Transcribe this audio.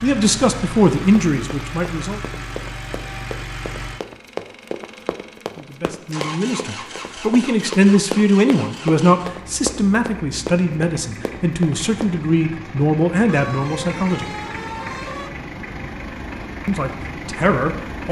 We have discussed before the injuries which might result from the best medical minister, but we can extend this fear to anyone who has not systematically studied medicine and to a certain degree normal and abnormal psychology. Things like terror